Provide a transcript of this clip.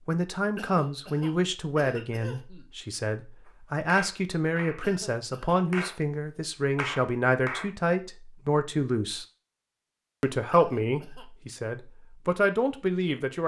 "When the time comes when you wish to wed again," she said, "I ask you to marry a princess upon whose finger this ring shall be neither too tight nor too loose." "To help me," he said, "but I don't believe that you